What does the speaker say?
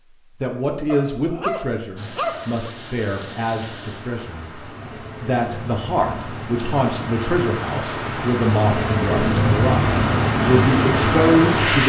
that what is with the treasure must fare as the treasure, that the heart which haunts the treasure house where the moth and rust corrupt will be exposed to